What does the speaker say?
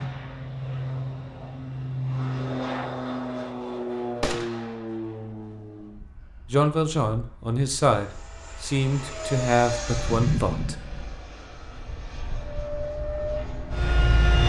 Jean Valjean, on his side, seemed to have but one thought.